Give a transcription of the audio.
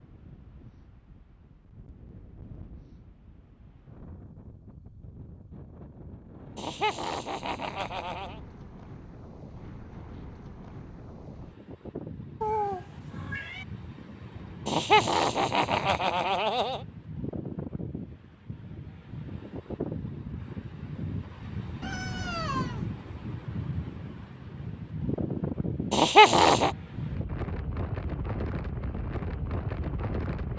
(no speech)